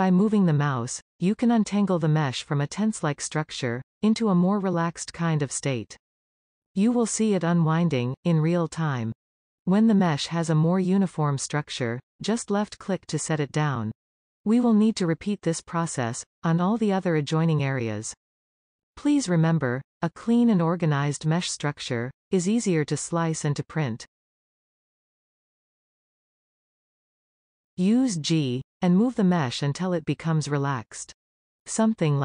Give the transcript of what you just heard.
By moving the mouse, you can untangle the mesh from a tense-like structure into a more relaxed kind of state. You will see it unwinding in real time. When the mesh has a more uniform structure, just left-click to set it down. We will need to repeat this process on all the other adjoining areas. Please remember, a clean and organized mesh structure is easier to slice and to print. Use G and move the mesh until it becomes relaxed. Something like